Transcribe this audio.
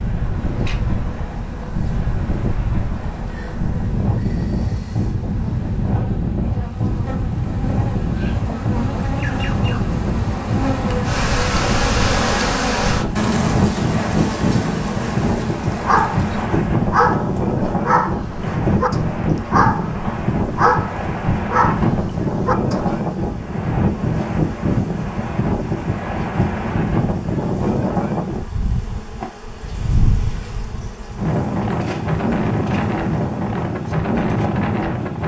(no speech)